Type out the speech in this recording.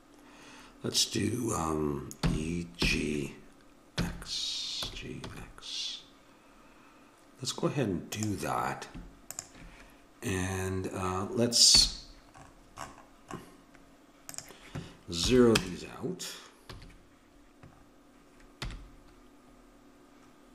Let's do EGX. Let's go ahead and do that. And let's zero these out.